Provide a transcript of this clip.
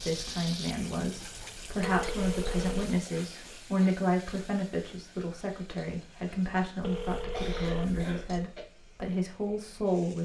This kind man was perhaps one of the present witnesses, or Nikolai Plefanovich's little secretary had compassionately thought to put a girl under his head, but his whole soul was